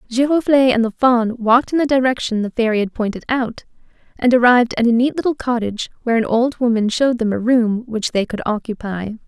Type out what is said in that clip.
Giroflée and the fawn walked in the direction the fairy had pointed out, and arrived at a neat little cottage where an old woman showed them a room which they could occupy.